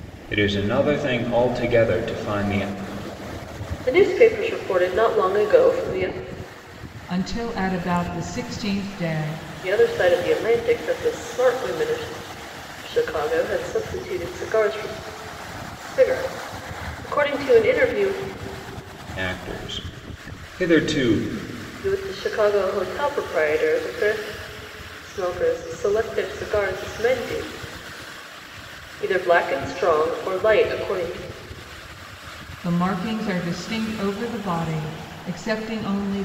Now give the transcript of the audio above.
It is another thing altogether to find the newspapers reported not long ago from until at about the 16th day, the other side of the Atlantic, that the smart women of Chicago had substituted cigars for cigarettes. According to an interview with actors, hitherto with the Chicago hotel proprietor, the first smokers selective cigars as men do, either black and strong or light, according to the markings are distinct over the body, excepting only